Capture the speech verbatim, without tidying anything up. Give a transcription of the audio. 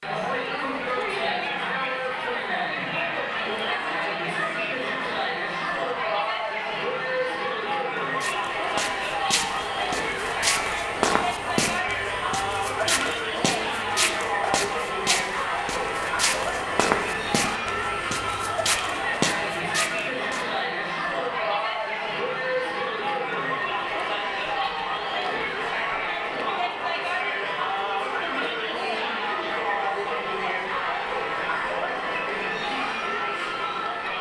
(no speech)